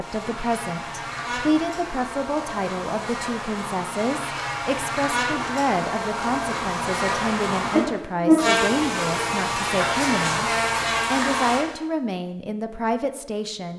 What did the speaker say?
of the present, pleaded the preferable title of the two princesses, expressed her dread of the consequences attending an enterprise so dangerous not to say criminal, and desired to remain in the private station